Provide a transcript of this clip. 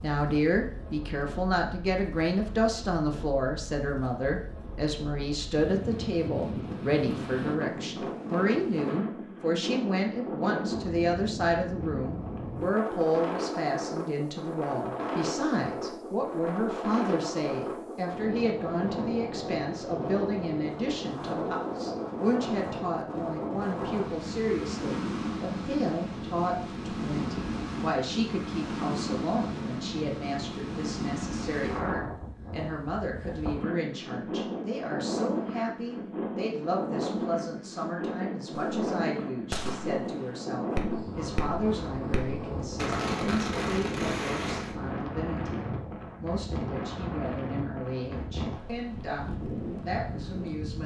"Now, dear, be careful not to get a grain of dust on the floor," said her mother, as Marie stood at the table, ready for direction. Marie knew, for she went at once to the other side of the room, where a pole was fastened into the wall. Besides, what would her father say after he had gone to the expense of building an addition to the house? Wunsch had taught only one pupil seriously, but Phil taught 20. Why, she could keep house alone when she had mastered this necessary art, and her mother could leave her in charge. "They are so happy, they'd love this pleasant summertime as much as I do," she said to herself. His father's library consisted principally of works on divinity, most of which he read at an early age. And that was amusement.